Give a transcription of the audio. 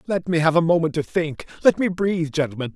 Let me have a moment to think. Let me breathe, gentlemen.